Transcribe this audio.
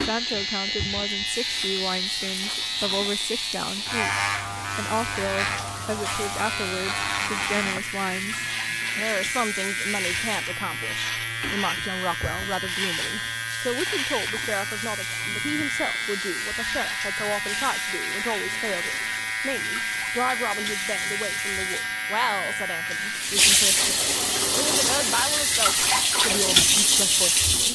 Santo counted more than 60 wineskins of over 6 gallons each, and all filled, as it proved afterwards, with generous wines. There are some things that money can't accomplish, remarked young Rockwell rather gloomily. So Richard told the sheriff of Nottingham that he himself would do what the sheriff had so often tried to do and always failed in, namely, drive Robin Hood's band away from the wood. Well, said Anthony, speaking crisply, it was a good Bible of soap, said the old chief.